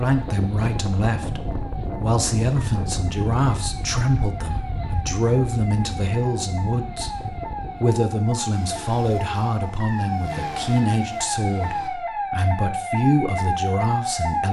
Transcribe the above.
flanked them right and left, whilst the elephants and giraffes trampled them and drove them into the hills and woods, whither the Muslims followed hard upon them with the keen-edged sword, and but few of the giraffes and